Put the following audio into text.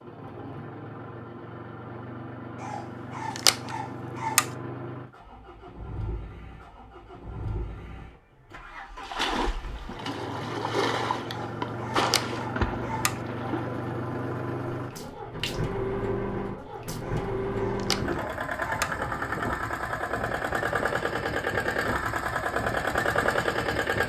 (no speech)